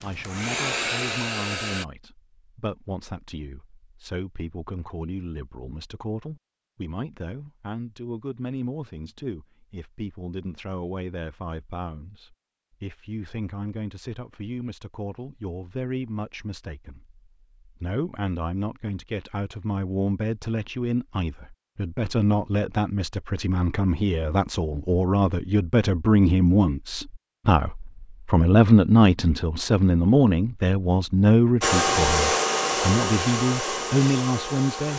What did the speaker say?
I shall never close my eyes all night. But what's that to you? So people can call you liberal, Mr. Caudle? We might, though, and do a good many more things too, if people didn't throw away their £5. If you think I'm going to sit up for you, Mr. Caudle, you're very much mistaken. No, and I'm not going to get out of my warm bed to let you in either. You'd better not let that Mr. Prettyman come here, that's all, or rather, you'd better bring him once. Now, from 11 at night until 7 in the morning, there was no retreat for him. And what did he do? Only last Wednesday?